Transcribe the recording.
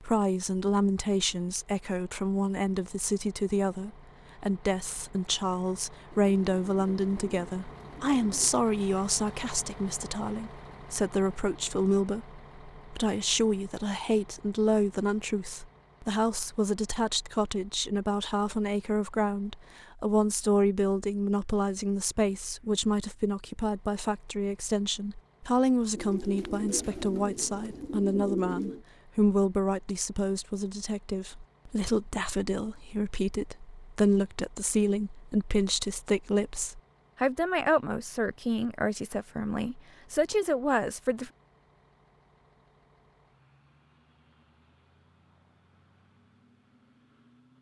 Cries and lamentations echoed from one end of the city to the other, and Death and Charles reigned over London together. "I am sorry you are sarcastic, Mr. Tarling," said the reproachful Milburgh, "but I assure you that I hate and loathe an untruth." The house was a detached cottage in about half an acre of ground, a one-story building monopolising the space which might have been occupied by factory extension. Tarling was accompanied by Inspector Whiteside and another man, whom Wilbur rightly supposed was a detective. "Little daffodil," he repeated, then looked at the ceiling and pinched his thick lips. "I've done my utmost, Sir King," Archie said firmly. "Such as it was, for the..."